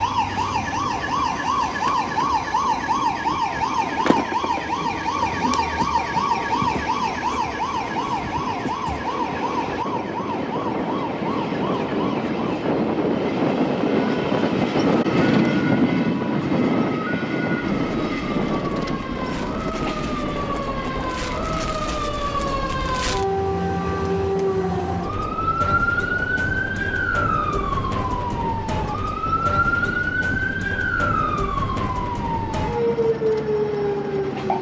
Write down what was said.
(no speech)